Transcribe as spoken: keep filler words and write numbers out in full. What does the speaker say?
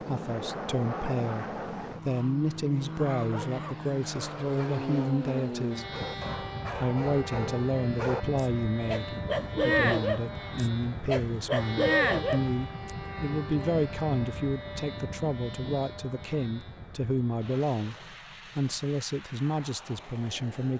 Athos turned pale, then, knitting his brows like the greatest of all the heathen deities, "I am waiting to learn the reply you made," he demanded, in an imperious manner. "Only, it would be very kind if you would take the trouble to write to the king, to whom I belong, and solicit his majesty's permission for me